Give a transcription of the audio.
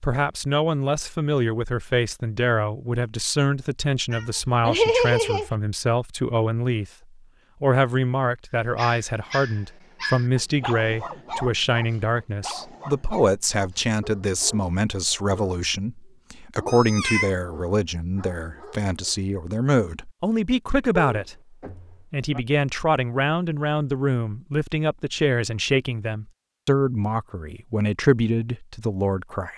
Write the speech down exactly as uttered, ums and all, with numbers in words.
Perhaps no one less familiar with her face than Darrow would have discerned the tension of the smile she transferred from himself to Owen Leith, or have remarked that her eyes had hardened from misty gray to a shining darkness. The poets have chanted this momentous revolution according to their religion, their fantasy, or their mood. Only be quick about it! And he began trotting round and round the room, lifting up the chairs and shaking them. Absurd mockery when attributed to the Lord Christ.